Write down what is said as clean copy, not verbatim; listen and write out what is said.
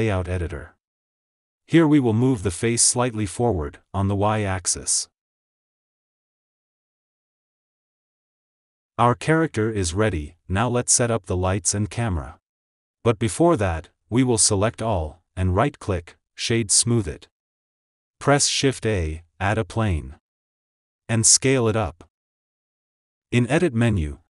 Layout Editor. Here we will move the face slightly forward, on the Y-axis. Our character is ready, now let's set up the lights and camera. But before that, we will select all, and right-click, Shade Smooth It. Press Shift-A, add a plane. And scale it up. In Edit menu,